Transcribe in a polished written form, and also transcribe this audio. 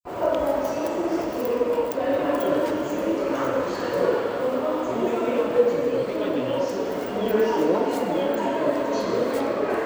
(no speech)